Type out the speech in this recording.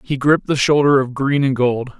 He gripped the shoulder of green and gold.